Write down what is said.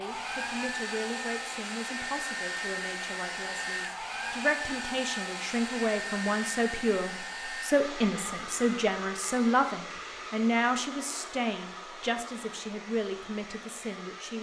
To commit a really great sin was impossible to a nature like Leslie's. Direct temptation would shrink away from one so pure, so innocent, so generous, so loving, and now she was stained, just as if she had really committed the sin which she